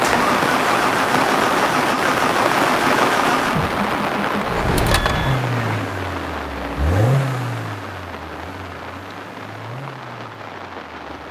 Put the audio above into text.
(no speech)